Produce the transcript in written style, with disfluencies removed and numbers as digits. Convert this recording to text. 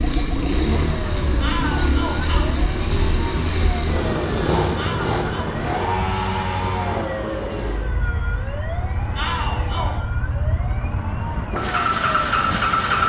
(no speech)